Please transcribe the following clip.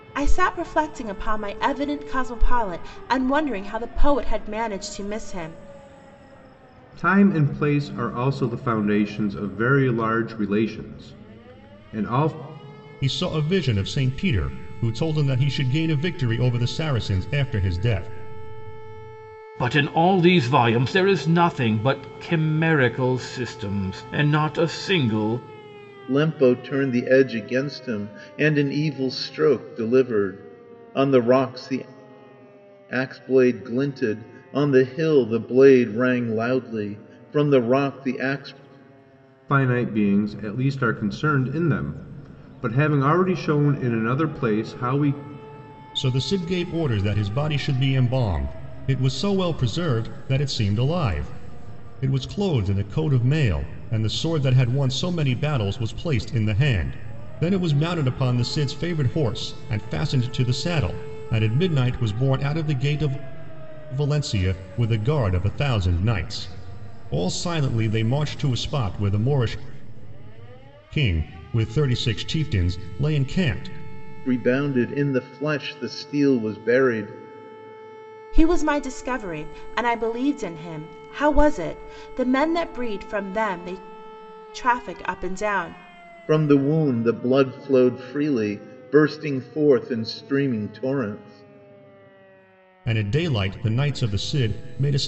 I sat reflecting upon my evident cosmopolite and wondering how the poet had managed to miss him. Time and place are also the foundations of very large relations. And he saw a vision of St. Peter, who told him that he should gain a victory over the Saracens after his death. But in all these volumes there is nothing but chimerical systems, and not a single. Lempo turned the edge against him, and an evil stroke delivered. On the rocks the axe blade glinted, on the hill the blade rang loudly. From the rock the axe. Finite beings at least are concerned in them, but having already shown in another place how we. So the Cid gave orders that his body should be embalmed. It was so well preserved that it seemed alive. It was clothed in a coat of mail, and the sword that had won so many battles was placed in the hand. Then it was mounted upon the Cid's favorite horse, and fastened to the saddle, and at midnight was borne out of the gate of Valencia with a guard of 1,000 knights. All silently they marched to a spot where the Moorish king, with 36 chieftains, lay encamped. Rebounded in the flesh, the steel was buried. He was my discovery, and I believed in him. How was it? The men that breed from them they traffic up and down. From the wound the blood flowed freely, bursting forth in streaming torrents. And at daylight the knights of the Cid made a